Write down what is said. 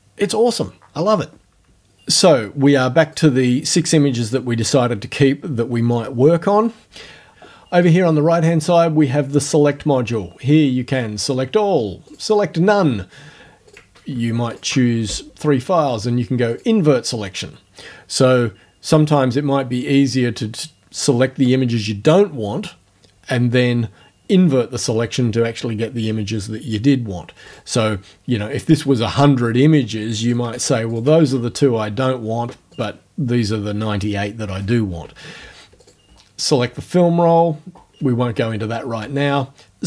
It's awesome. I love it. So we are back to the 6 images that we decided to keep that we might work on. Over here on the right hand side we have the select module. Here you can select all, select none. You might choose 3 files and you can go invert selection. So sometimes it might be easier to select the images you don't want and then invert the selection to actually get the images that you did want. So, you know, if this was 100 images, you might say, well, those are the 2 I don't want, but these are the 98 that I do want. Select the film roll. We won't go into that right now.